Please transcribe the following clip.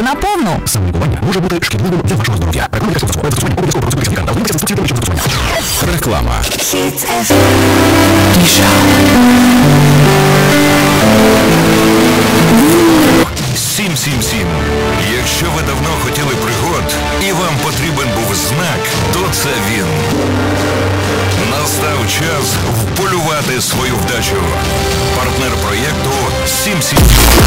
наповну. Саме лікування може бути шкідливим для вашого здоров'я. Реклама. Сім. Якщо ви давно хотіли пригод і вам потрібен був знак, то це він. Настав час вполювати свою вдачу. Партнер проєкту 7.